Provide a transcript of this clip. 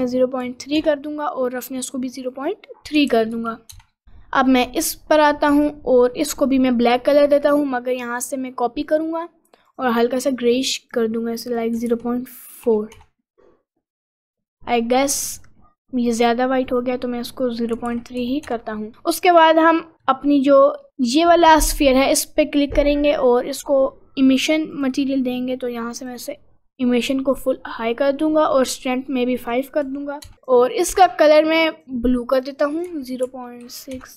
0.3 कर दूंगा और रफनेस को भी 0.3 कर दूंगा। अब मैं इस पर आता हूँ और इसको भी मैं ब्लैक कलर देता हूँ, मगर यहाँ से मैं कॉपी करूँगा और हल्का सा ग्रेइश कर दूंगा, इसे लाइक 0.4। आई गेस ये ज़्यादा वाइट हो गया तो मैं इसको 0.3 ही करता हूँ। उसके बाद हम अपनी जो ये वाला स्फीयर है इस पर क्लिक करेंगे और इसको इमिशन मटेरियल देंगे। तो यहाँ से मैं इसे इमिशन को फुल हाई कर दूंगा और स्ट्रेंथ में भी 5 कर दूंगा और इसका कलर मैं ब्लू कर देता हूँ 0.6